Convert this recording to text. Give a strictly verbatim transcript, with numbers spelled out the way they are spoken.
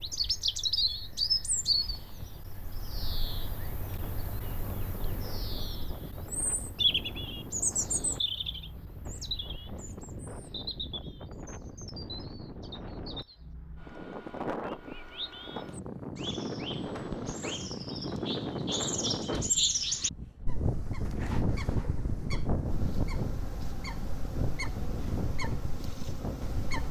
(no speech)